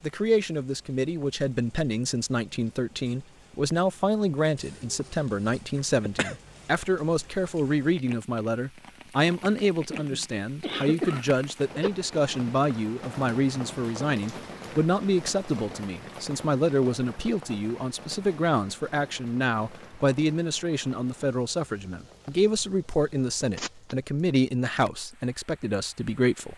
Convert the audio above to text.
The creation of this committee, which had been pending since 1913, was now finally granted in September 1917. After a most careful rereading of my letter, I am unable to understand how you could judge that any discussion by you of my reasons for resigning would not be acceptable to me, since my letter was an appeal to you on specific grounds for action now by the administration on the federal suffrage amendment. It gave us a report in the Senate and a committee in the House and expected us to be grateful.